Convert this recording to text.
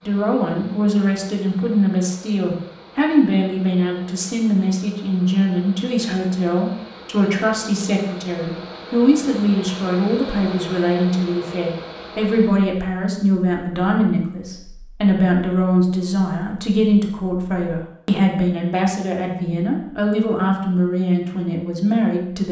De Rohan was arrested and put in the Bastille, having barely been able to send a message in German to his hotel to a trusty secretary, who instantly destroyed all the papers relating to the affair. Everybody at Paris knew about the diamond necklace and about de Rohan's desire to get into court favour. He had been ambassador at Vienna a little after Marie Antoinette was married to the